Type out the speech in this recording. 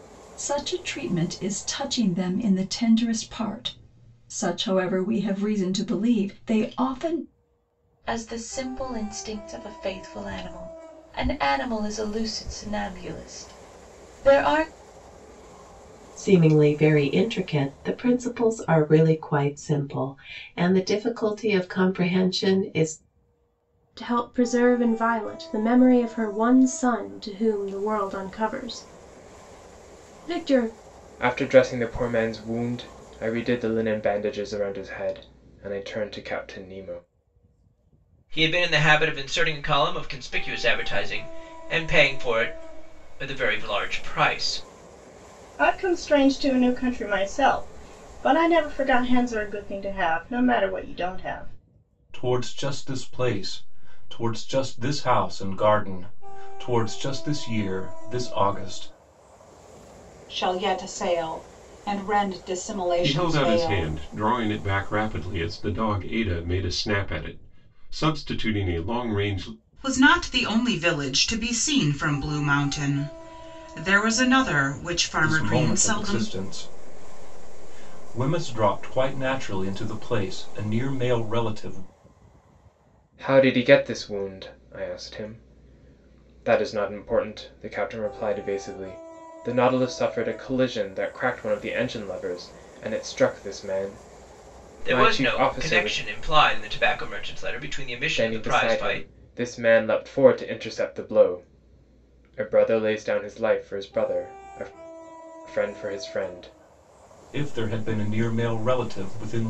Such a treatment is touching them in the tenderest part. Such, however, we have reason to believe they often as the simple instinct of a faithful animal. An animal is a lucid somnambulist. There are seemingly very intricate, the principles are really quite simple, and the difficulty of comprehension is to help preserve in Violet the memory of her one son to whom the world uncovers. Victor! After dressing the poor man's wound, I redid the linen bandages around his head, and I turned to Captain Nemo. He had been in the habit of inserting a column of conspicuous advertising, and paying for it with a very large price. I've come strange to a new country myself, but I never forgot hens are a good thing to have, no matter what you don't have. Towards just this place, towards just this house and garden, towards just this year, this August, shall yet assail, and rend dissimulation's veil. He held out his hand, drawing it back rapidly as the dog Ada made a snap at it, substituting a long-range. Was not the only village to be seen from Blue Mountain. There was another which Farmer Green seldom. Wemyss dropped quite naturally into the place, a near male relative. How did he get this wound? I asked him. That is not important, the captain replied evasively. The Nautilus suffered a collision that cracked one of the engine levers, and it struck this man. There was no connection implied in the tobacco merchant's letter between the omission of the prize fight. This man leapt forward to intercept the blow. A brother lays down his life for his brother, a friend for his friend. If there had been a near male relative within